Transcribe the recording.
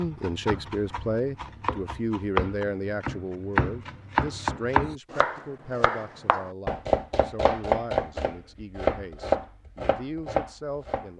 in Shakespeare's play, to a few here and there in the actual world, this strange practical paradox of our lot, so unwise in its eager haste, reveals itself in